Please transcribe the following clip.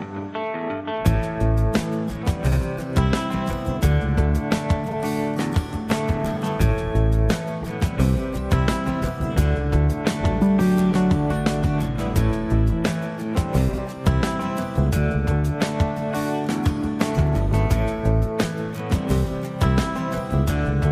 (no speech)